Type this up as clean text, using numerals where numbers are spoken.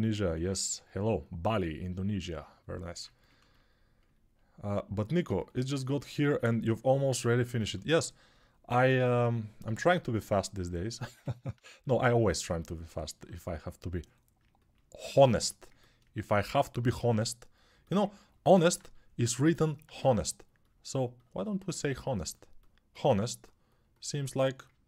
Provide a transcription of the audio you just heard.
Indonesia, yes, hello, Bali, Indonesia, very nice. But Nico, it just got here and you've almost already finished it. Yes, I'm trying to be fast these days. No, I always try to be fast if I have to be honest. If I have to be honest, you know, honest is written honest. So why don't we say honest? Honest seems like